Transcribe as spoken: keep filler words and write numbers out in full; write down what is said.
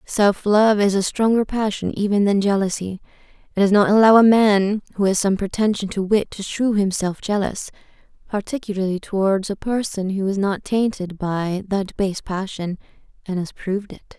Self-love is a stronger passion even than jealousy. It does not allow a man who has some pretension to wit to shew himself jealous, particularly towards a person who is not tainted by that base passion and has proved it.